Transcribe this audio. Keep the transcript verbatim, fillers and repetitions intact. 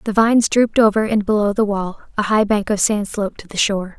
The vines drooped over and below the wall, a high bank of sand sloped to the shore.